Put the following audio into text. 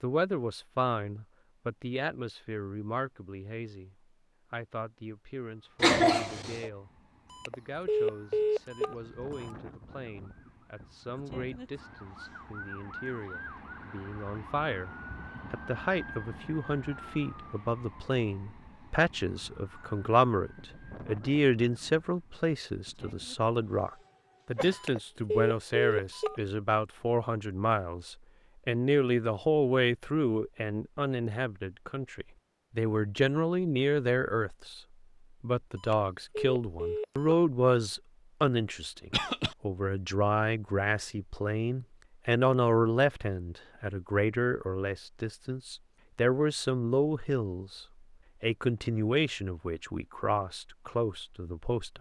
The weather was fine, but the atmosphere remarkably hazy. I thought the appearance foreboded a gale, but the gauchos said it was owing to the plane, at some great distance in the interior, being on fire. At the height of a few hundred feet above the plain, patches of conglomerate adhered in several places to the solid rock. The distance to Buenos Aires is about 400 miles, and nearly the whole way through an uninhabited country. They were generally near their earths, but the dogs killed one. The road was uninteresting, over a dry, grassy plain, and on our left hand, at a greater or less distance, there were some low hills, a continuation of which we crossed close to the posta.